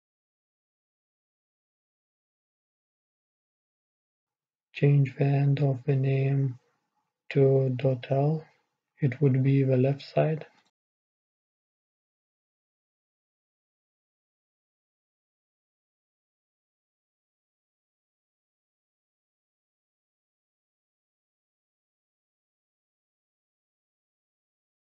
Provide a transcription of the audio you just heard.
Change the end of the name to .l. It would be the left side.